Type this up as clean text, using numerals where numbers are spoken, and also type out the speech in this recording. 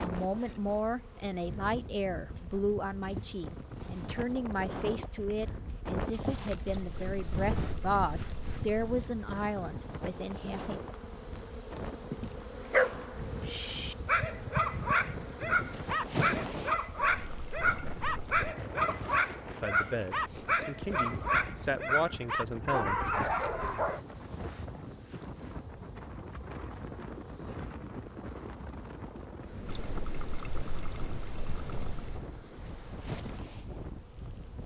A moment more, and a light air blew on my cheek, and turning my face to it as if it had been the very breath of God, there was an island within half a beside the bed, and Katy sat watching Cousin Helen.